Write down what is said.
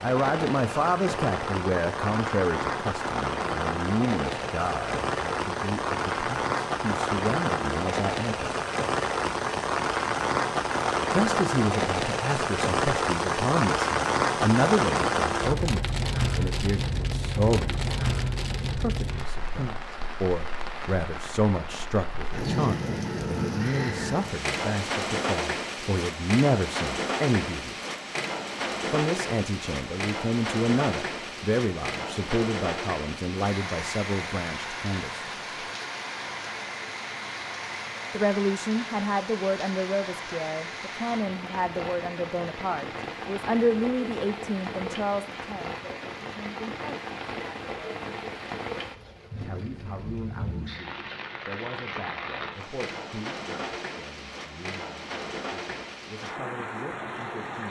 I arrived at my father's capital where, contrary to custom, there were numerous guards at the gate of the palace who surrounded me as I entered. Just as he was about to ask her some questions upon this, another lady opened the door and appeared so beautiful, perfectly surprised, or rather so much struck with her charm, that he had nearly suffered the basket to fall, for he had never seen any beauty. From this antechamber we came into another, very large, supported by columns and lighted by several branched candles. The Revolution had the word under Robespierre, the Cannon had the word under Bonaparte. It was under Louis XVIII and Charles X. Caliph Haroun al-Rashid. There was a Baghdad before the king was a cover of Europe in 15